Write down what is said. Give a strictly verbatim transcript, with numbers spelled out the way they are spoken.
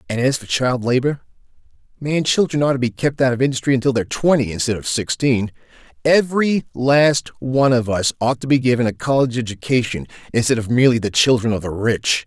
And as for child labor, man, children ought to be kept out of industry until they're twenty instead of sixteen. Every last one of us ought to be given a college education instead of merely the children of the rich.